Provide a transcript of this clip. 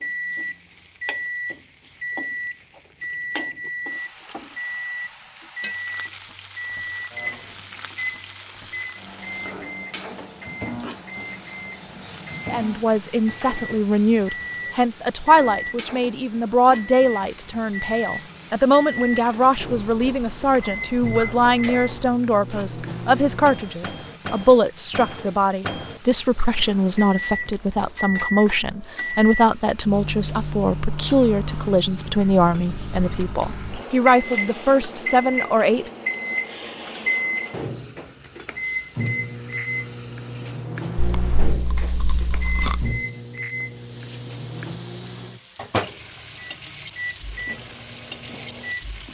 And was incessantly renewed, hence a twilight which made even the broad daylight turn pale. At the moment when Gavroche was relieving a sergeant who was lying near a stone doorpost of his cartridges, a bullet struck the body. This repression was not effected without some commotion, and without that tumultuous uproar peculiar to collisions between the army and the people. He rifled the first 7 or 8,